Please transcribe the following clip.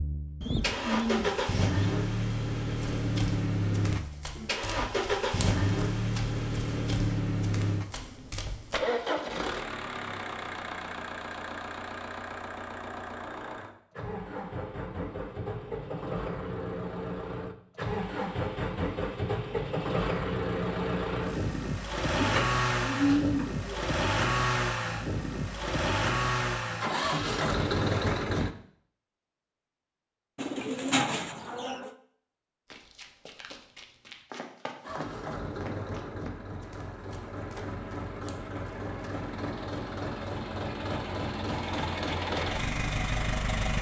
(no speech)